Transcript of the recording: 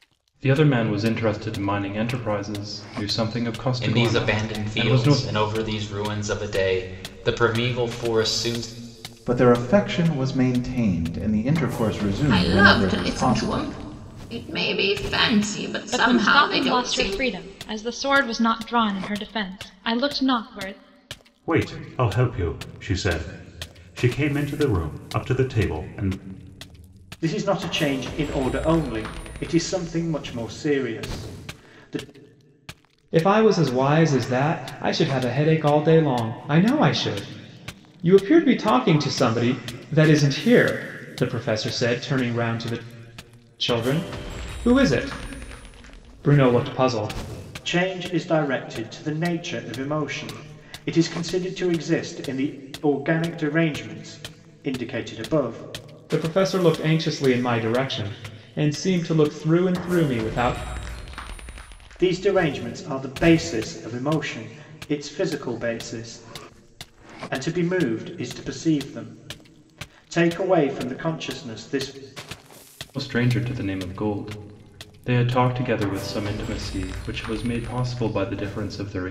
The other man was interested in mining enterprises, knew something of Costaguana. In these abandoned fields and over these ruins of a day, the primeval forest soon... But their affection was maintained, and the intercourse resumed. I love to listen to them. It may be fancy, but somehow they don't lost her freedom, as the sword was not drawn in her defense. I looked northward. Wait, I'll help you, she said. She came into the room, up to the table, and... This is not a change in order only. It is something much more serious. If I was as wise as that, I should have a headache all day long. I know I should. You appear to be talking to somebody that isn't here, the professor said, turning round to the children. Who is it? Bruno looked puzzled. Change is directed to the nature of emotion. It is considered to exist in the organic derangements indicated above. The professor looked anxiously in my direction, and seemed to look through and through me without... These derangements are the basis of emotion, its physical basis, and to be moved is to perceive them. Take away from the consciousness this... A stranger to the name of Gold. They had talked together with some intimacy, which was made possible by the difference of their